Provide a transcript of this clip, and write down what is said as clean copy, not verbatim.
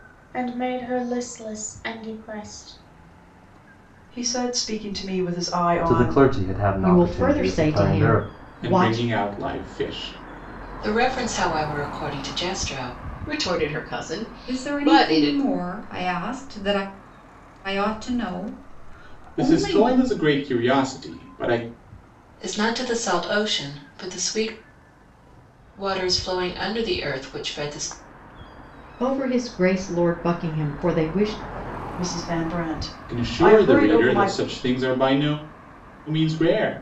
and made her listless and depressed. He said, speaking to me with his eye on... So the clergy had had an opportunity. You will further say to him, and bringing out live fish. The reference, however, according to Jastrow, retorted her cousin. Is there anything more, I asked, that I ought to know? Mrs. Stoll has a great curiosity, but It's not to the salt ocean, but the sweet waters flowing under the earth which fed the... Over his Grace Lord Buckingham, for they wished... Mrs. Van Brandt. Can assure the reader that such things are by no means rare.